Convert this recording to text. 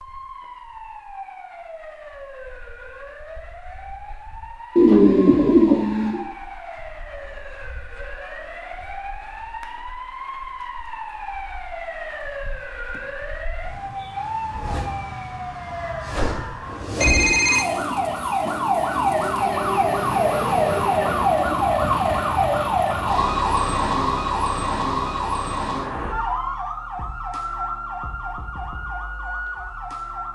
(no speech)